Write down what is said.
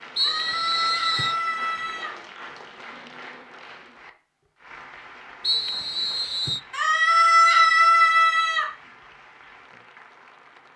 (no speech)